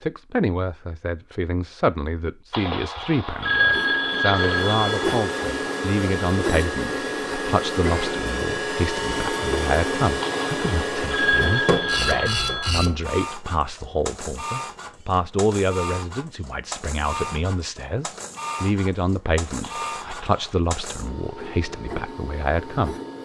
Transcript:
"6 pennyworth," I said, feeling suddenly that Celia's 3 pennyworth sounded rather paltry. Leaving it on the pavement, I clutched the lobster roll hastily back where it had come. I could not take it. Read and undraped past the hall porter, past all the other residents who might spring out at me on the stairs. Leaving it on the pavement, I clutched the lobster and walked hastily back the way I had come.